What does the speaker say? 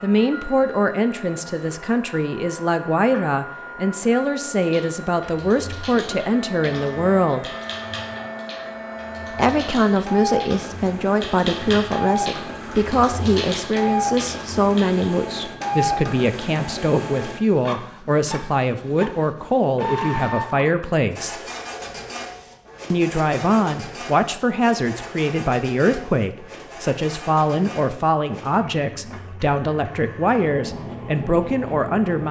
The main port or entrance to this country is La Guaira, and sailors say it is about the worst port to enter in the world. Every kind of music is enjoyed by the pure thoracic because he experiences so many moods. This could be a camp stove with fuel, or a supply of wood or coal if you have a fireplace. When you drive on, watch for hazards created by the earthquake, such as fallen or falling objects, downed electric wires, and broken or undermined